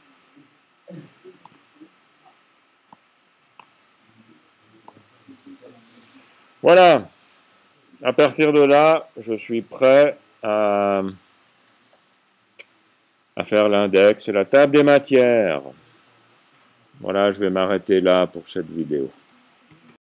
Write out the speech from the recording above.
Voilà. À partir de là, je suis prêt à faire l'index et la table des matières. Voilà, je vais m'arrêter là pour cette vidéo.